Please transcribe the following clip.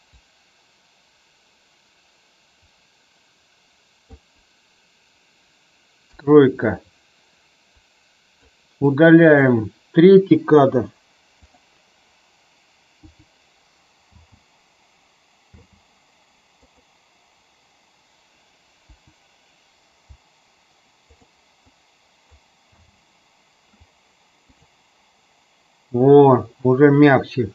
Тройка. Удаляем третий кадр. О, уже мягче.